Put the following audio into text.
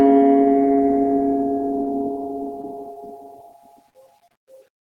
(no speech)